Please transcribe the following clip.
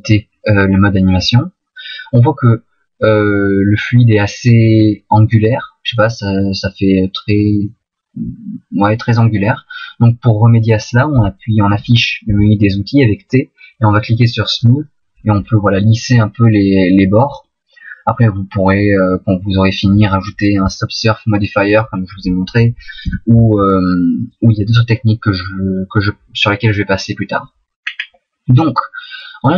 le mode animation. On voit que le fluide est assez angulaire, je sais pas, ça fait très angulaire. Donc pour remédier à cela, on affiche le menu des outils avec T et on va cliquer sur Smooth et on peut lisser un peu les bords. Après vous pourrez, quand vous aurez fini, rajouter un Stop Surf Modifier comme je vous ai montré, ou il y a d'autres techniques sur lesquelles je vais passer plus tard. Donc